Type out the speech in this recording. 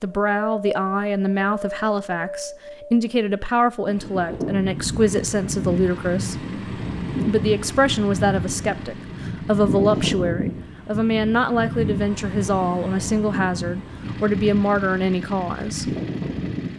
The brow, the eye, and the mouth of Halifax indicated a powerful intellect and an exquisite sense of the ludicrous. But the expression was that of a skeptic, of a voluptuary, of a man not likely to venture his all on a single hazard, or to be a martyr in any cause.